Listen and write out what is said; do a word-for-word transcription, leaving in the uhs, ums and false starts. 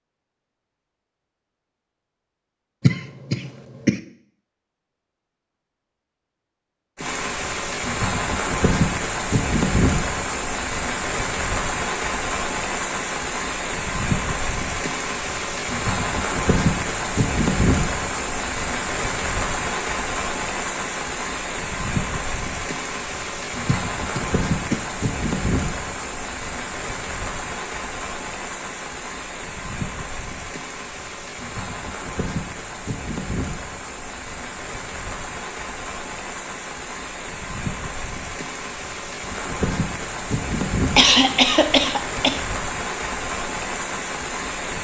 (no speech)